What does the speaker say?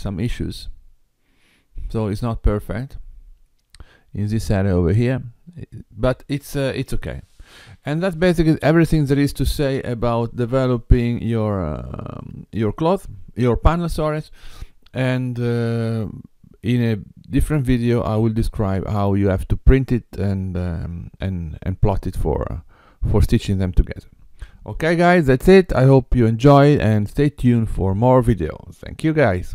some issues. So it's not perfect in this area over here, but it's okay. And that's basically everything there is to say about developing your panel, sorry. And in a different video I will describe how you have to print it and plot it for stitching them together. Okay guys, that's it. I hope you enjoyed and stay tuned for more videos. Thank you guys.